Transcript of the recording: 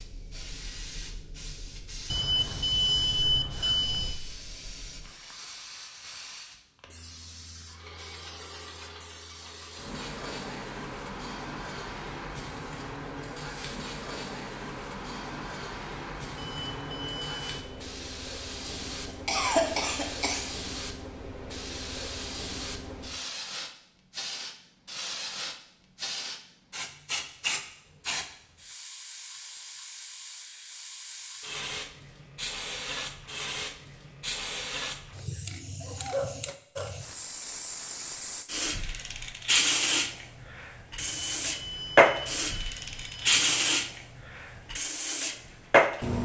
(no speech)